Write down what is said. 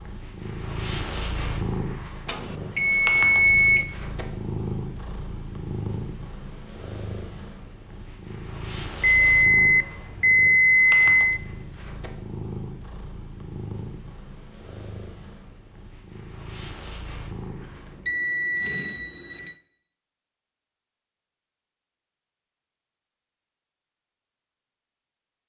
(no speech)